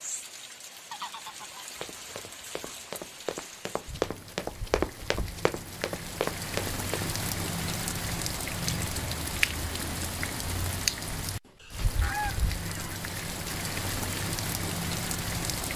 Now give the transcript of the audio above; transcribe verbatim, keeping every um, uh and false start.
(no speech)